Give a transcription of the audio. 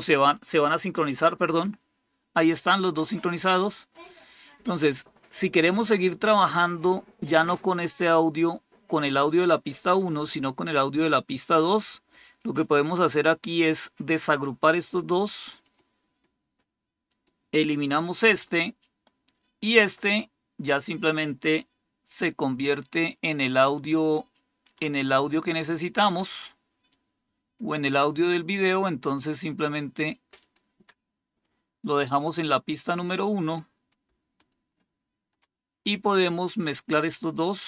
se van a sincronizar, perdón. Ahí están los dos sincronizados. Entonces, si queremos seguir trabajando ya no con este audio, con el audio de la pista 1, sino con el audio de la pista 2, lo que podemos hacer aquí es desagrupar estos dos. Eliminamos este y este ya simplemente se convierte en el audio que necesitamos o en el audio del video. Entonces simplemente lo dejamos en la pista número 1 y podemos mezclar estos dos.